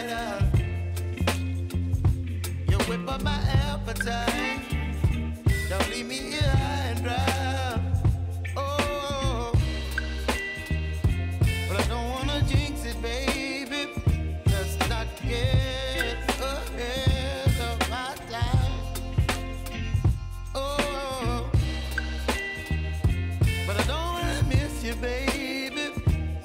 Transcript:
You whip up my appetite. Don't leave me here high and dry. Oh, but I don't wanna jinx it, baby. Let's not get ahead of my time. Oh, but I don't wanna miss you, baby.